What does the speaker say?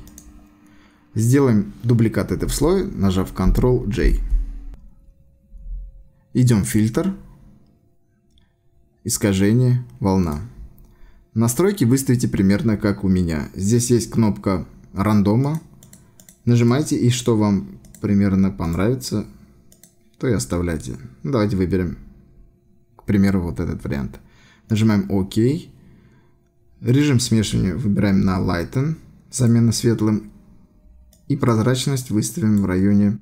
Сделаем дубликат этого слоя, нажав Ctrl-J. Идем в фильтр, искажение, волна. Настройки выставите примерно как у меня. Здесь есть кнопка рандома. Нажимайте, и что вам примерно понравится, то и оставляйте. Давайте выберем, к примеру, вот этот вариант. Нажимаем ОК. Режим смешивания выбираем на Lighten, замена светлым. И прозрачность выставим в районе